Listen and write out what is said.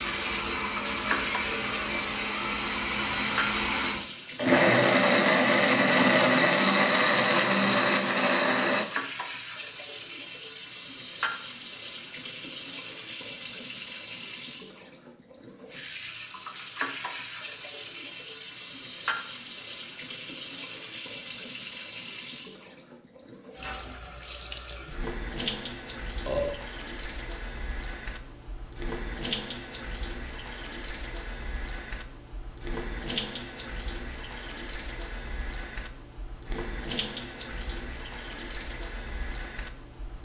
(no speech)